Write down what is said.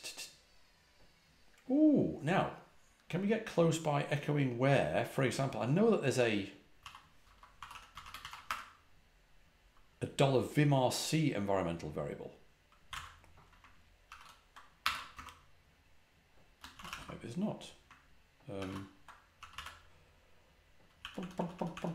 Ooh, now, can we get close by echoing where? For example, I know that there's a $vimrc environmental variable. Maybe there's not.